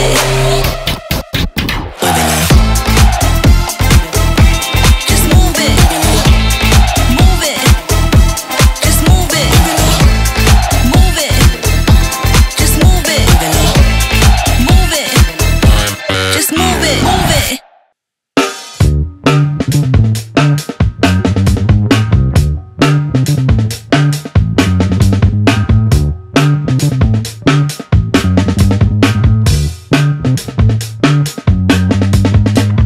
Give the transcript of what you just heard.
(no speech)